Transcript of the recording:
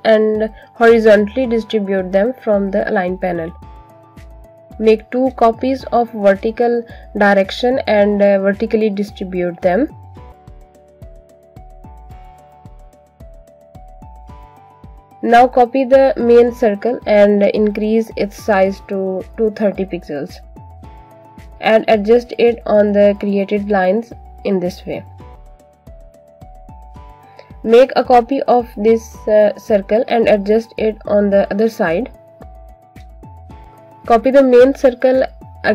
and horizontally distribute them from the align panel. Make 2 copies of vertical direction and vertically distribute them. Now copy the main circle and increase its size to 230 pixels and adjust it on the created lines in this way. Make a copy of this circle and adjust it on the other side. Copy the main circle